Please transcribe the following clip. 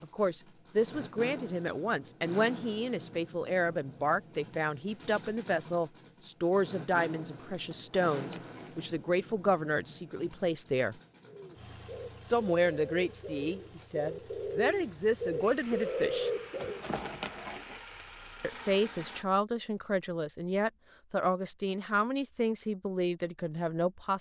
Of course, this was granted him at once, and when he and his faithful Arab embarked, they found heaped up in the vessel stores of diamonds and precious stones, which the grateful governor had secretly placed there. "Somewhere in the Great Sea," he said, "there exists a golden-headed fish." Faith is childish and credulous, and yet, thought Augustine, how many things he believed that he could have no possible